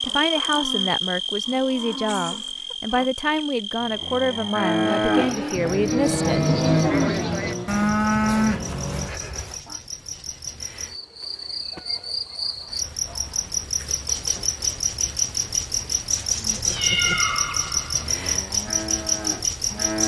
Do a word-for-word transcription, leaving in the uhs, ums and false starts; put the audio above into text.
To find a house in that murk was no easy job, and by the time we had gone a quarter of a mile, I began to fear we had missed it.